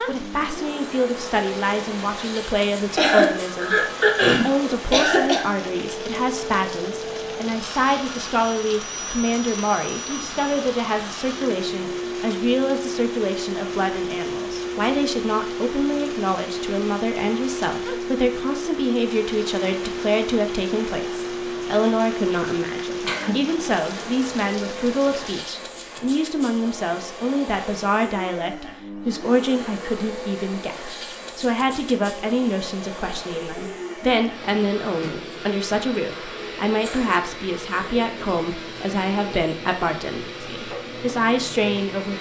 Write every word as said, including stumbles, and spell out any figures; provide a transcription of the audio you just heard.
But a fascinating field of study lies in watching the play of its organism. Owing to poor signed arteries, it has spasms, and I side with the scholarly Commander Maury, who discovered that it has a circulation as real as the circulation of blood in animals. Why they should not openly acknowledge to her mother and herself that their constant behavior to each other declared to have taken place, Elinor could not imagine. Even so, these men were frugal of speech, and used among themselves only that bizarre dialect whose origin I couldn't even guess. So I had to give up any notions of questioning them. Then, and then only, under such a roof, I might perhaps be as happy at Combe as I have been at Barton. His eyes straying over